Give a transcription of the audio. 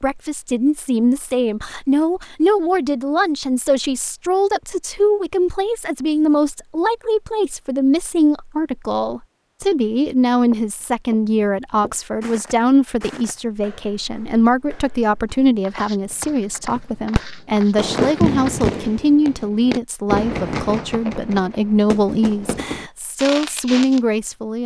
breakfast didn't seem the same. No more did lunch, and so she strolled up to 2 Wickham Place as being the most likely place for the missing article. Tibby, now in his 2nd year at Oxford, was down for the Easter vacation, and Margaret took the opportunity of having a serious talk with him, and the Schlegel household continued to lead its life of cultured but not ignoble ease, still swimming gracefully